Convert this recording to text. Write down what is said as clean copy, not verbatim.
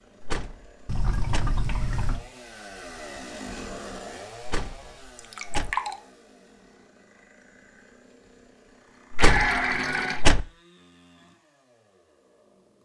(no speech)